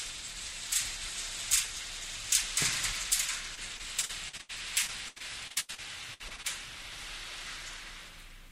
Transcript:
(no speech)